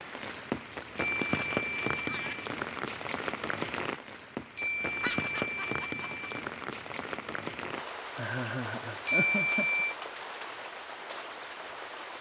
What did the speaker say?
(no speech)